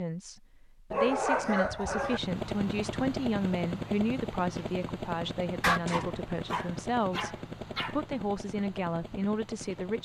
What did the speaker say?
But these 6 minutes were sufficient to induce 20 young men who knew the price of the equipage they had been unable to purchase themselves, to put their horses in a gallop in order to see the rich